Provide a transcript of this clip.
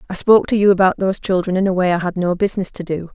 I spoke to you about those children in a way I had no business to do.